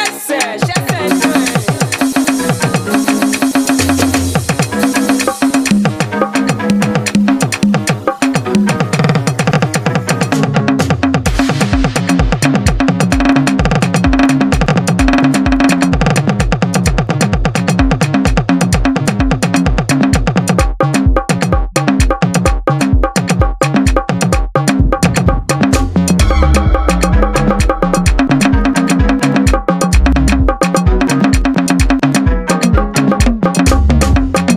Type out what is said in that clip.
(no speech)